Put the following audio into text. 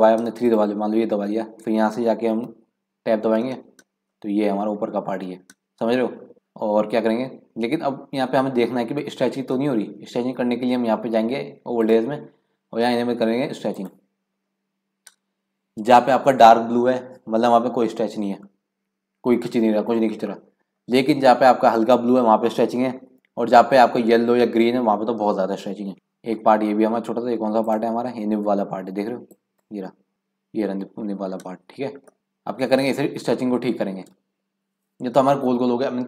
दबाया हमने 3 दबा लिया, मान लो ये दबा दिया, फिर यहाँ से जाके हम टैब दबाएंगे तो ये हमारा ऊपर का पार्ट ही है, समझ रहे हो। और क्या करेंगे, लेकिन अब यहाँ पे हमें देखना है कि भाई स्ट्रेचिंग तो नहीं हो रही। स्ट्रेचिंग करने के लिए हम यहाँ पे जाएंगे ओवरलेज में और यहाँ इनेबल करेंगे स्ट्रेचिंग। जहाँ पे आपका डार्क ब्लू है मतलब वहाँ पे कोई स्ट्रेच नहीं है, कोई खिंच नहीं रहा, कुछ नहीं खिंच रहा। लेकिन जहाँ पे आपका हल्का ब्लू है वहाँ पे स्ट्रेचिंग है, और जहाँ पे आपका येलो या ग्रीन है वहाँ पे तो बहुत ज़्यादा स्ट्रेचिंग है। एक पार्ट ये भी हमारा छोटा सा, ये कौन सा पार्ट है हमारा, ये निब वाला पार्ट है, देख रहे हो, ये रहा निब वाला पार्ट, ठीक है। अब क्या करेंगे, इसे स्ट्रेचिंग को ठीक करेंगे। ये तो हमारा गोल गोल हो गया।